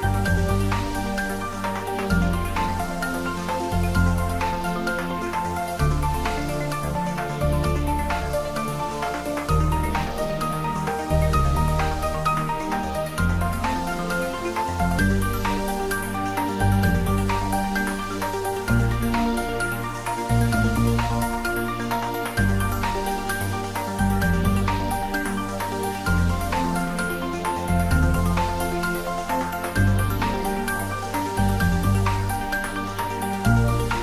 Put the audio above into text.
(no speech)